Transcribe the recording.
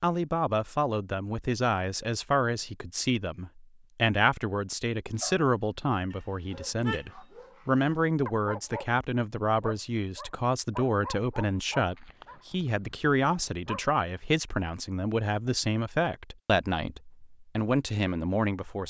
Ali Baba followed them with his eyes as far as he could see them, and afterwards stayed a considerable time before he descended. Remembering the words the captain of the robbers used to cause the door to open and shut, he had the curiosity to try if his pronouncing them would have the same effect that night, and went to him in the morning before